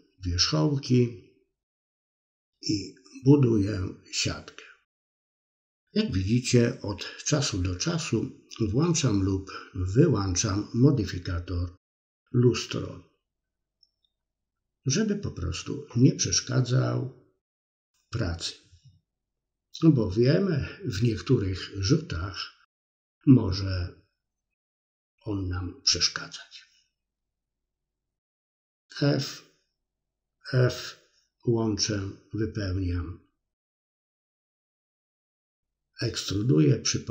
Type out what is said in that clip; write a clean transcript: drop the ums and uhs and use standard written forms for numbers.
wierzchołki i buduję siatkę. Jak widzicie, od czasu do czasu włączam lub wyłączam modyfikator lustro, żeby po prostu nie przeszkadzał w pracy. No bo wiemy, w niektórych rzutach może on nam przeszkadzać. F łączę, wypełniam. Ekstruduję przy